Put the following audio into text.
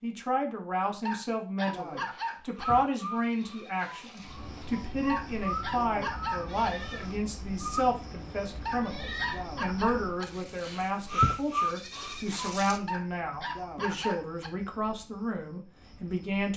He tried to rouse himself mentally, to prod his brain to action, to pit it in a fight for life against these self-confessed criminals and murderers with their mask of culture who surrounded him now. His shoulders recrossed the room and began